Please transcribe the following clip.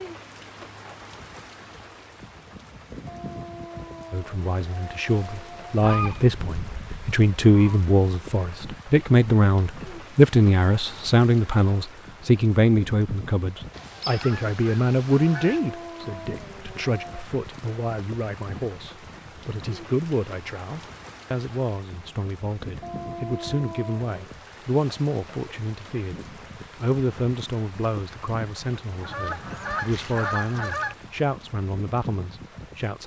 From rising into Shawbury, lying at this point between two even walls of forest. Vic made the round, lifting the arras, sounding the panels, seeking vainly to open the cupboards. "I think I be a man of wood indeed," said Dick, "to trudge afoot the while you ride my horse. But it is good wood, I trow." As it was, and strongly bolted, it would soon have given way, but once more fortune interfered. Over the thunderstorm of blows the cry of a sentinel was heard. It was followed by another. Shouts ran along the battlements, shouts